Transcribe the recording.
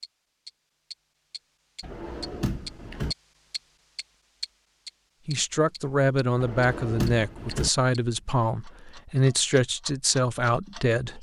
He struck the rabbit on the back of the neck with the side of his palm, and it stretched itself out dead.